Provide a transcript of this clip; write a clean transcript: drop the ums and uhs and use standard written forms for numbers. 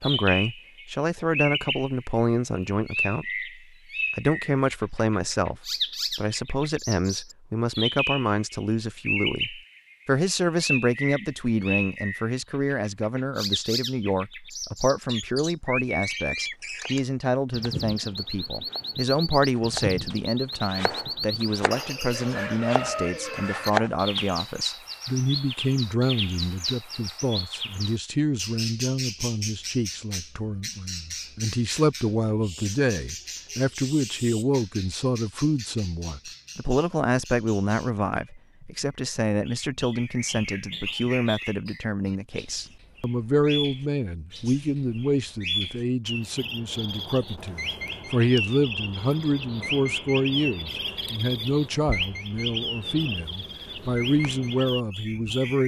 I'm Gray. Shall I throw down a couple of Napoleons on joint account? I don't care much for play myself, but I suppose at Ems we must make up our minds to lose a few louis. For his service in breaking up the Tweed Ring and for his career as governor of the state of New York, apart from purely party aspects, he is entitled to the thanks of the people. His own party will say to the end of time that he was elected president of the United States and defrauded out of the office. Then he became drowned in the depth of thought, and his tears ran down upon his cheeks like torrent rain. And he slept a while of the day, after which he awoke and sought of food somewhat. The political aspect we will not revive, except to say that Mr. Tilden consented to the peculiar method of determining the case. I'm a very old man, weakened and wasted with age and sickness and decrepitude, for he had lived 180 years, and had no child, male or female, by reason whereof he was ever